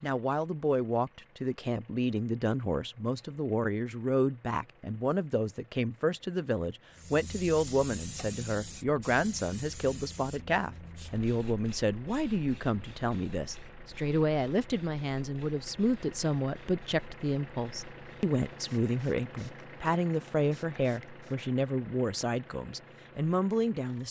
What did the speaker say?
Now while the boy walked to the camp leading the dun horse, most of the warriors rode back, and one of those that came first to the village went to the old woman and said to her, "Your grandson has killed the spotted calf." And the old woman said, "Why do you come to tell me this?" Straightway I lifted my hands and would have smoothed it somewhat, but checked the impulse. She went smoothing her apron, patting the fray of her hair, for she never wore side combs, and mumbling down the